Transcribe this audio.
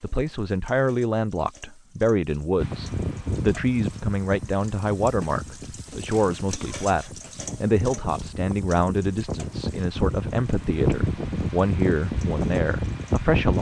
The place was entirely landlocked, buried in woods, the trees coming right down to high water mark, the shores mostly flat, and the hilltops standing round at a distance in a sort of amphitheater, one here, one there, a fresh